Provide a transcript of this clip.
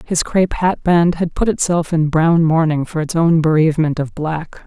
His crepe hat band had put itself in brown mourning for its own bereavement of black.